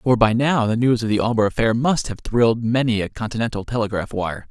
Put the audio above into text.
or by now the news of the Alba affair must have thrilled many a Continental Telegraph wire.